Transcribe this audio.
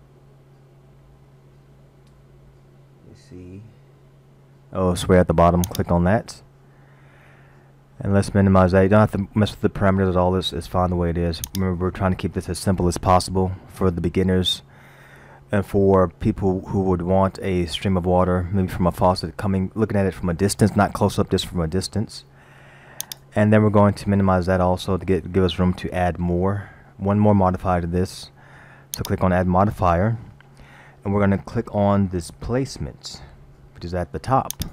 You see, oh, it's way at the bottom. Click on that, and let's minimize that. You don't have to mess with the parameters at all. This is fine the way it is. Remember, we're trying to keep this as simple as possible for the beginners and for people who would want a stream of water, maybe from a faucet, looking at it from a distance, not close up, just from a distance. And then we're going to minimize that also to give us room to add one more modifier to this. So click on Add Modifier, and we're going to click on this placement, which is at the top.